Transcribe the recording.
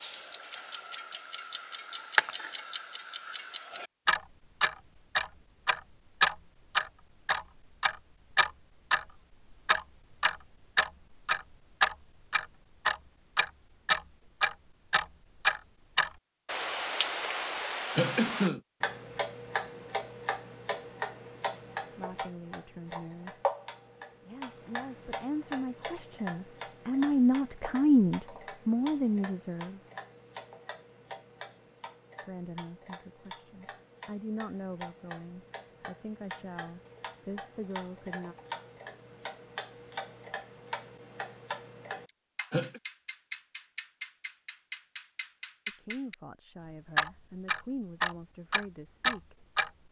Mockingly returned Mary. Yes, but answer my question. Am I not kind? More than you deserve. Brandon answered her question. I do not know about going. I think I shall. This the girl could not. The king fought shy of her, and the queen was almost afraid to speak.